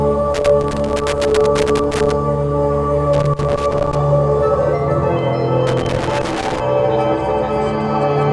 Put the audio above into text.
(no speech)